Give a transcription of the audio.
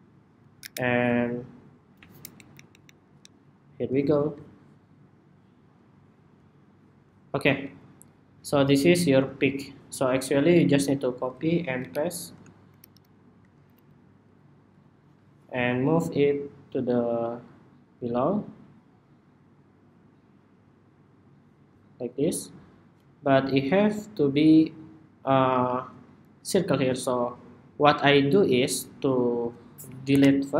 and here we go. Okay, so this is your pick. So actually you just need to copy and paste and move it to the below like this, but it have to be circle here. So what I do is to delete first.